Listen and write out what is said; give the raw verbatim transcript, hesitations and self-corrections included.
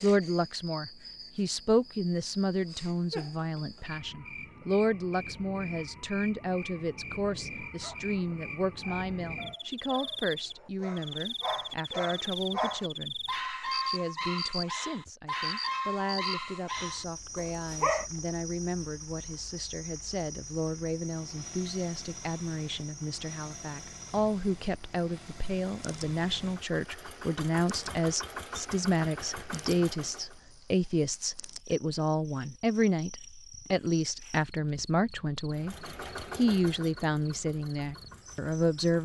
Lord Luxmore. He spoke in the smothered tones of violent passion. Lord Luxmore has turned out of its course the stream that works my mill. She called first, you remember, after our trouble with the children. She has been twice since, I think. The lad lifted up his soft grey eyes, and then I remembered what his sister had said of Lord Ravenel's enthusiastic admiration of Mister Halifax. All who kept out of the pale of the national church were denounced as schismatics, deitists, atheists. It was all one. Every night, at least after Miss March went away, he usually found me sitting there, of observer